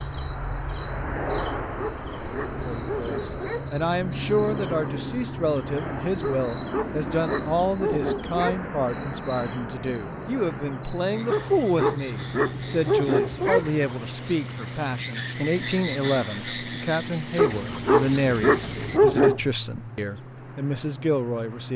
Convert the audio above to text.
And I am sure that our deceased relative, in his will, has done all that his kind heart inspired him to do. You have been playing the fool with me, said Julius, hardly able to speak for passion. In 1811, Captain Hayward of the Nereids visited Tristan here, and Mrs. Gilroy received